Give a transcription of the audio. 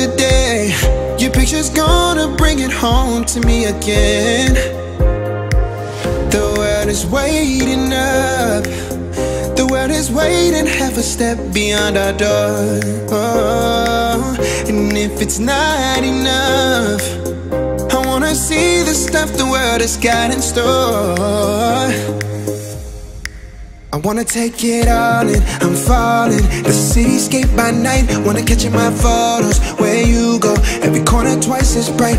Today, your picture's gonna bring it home to me again. The world is waiting up. The world is waiting half a step beyond our door. Oh, and if it's not enough, I wanna see the stuff the world has got in store. I wanna take it all in, I'm falling. The cityscape by night, wanna catch in my photos. Where you go, every corner twice as bright.